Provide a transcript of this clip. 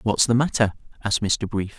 "What's the matter?" asked Mr. Brief.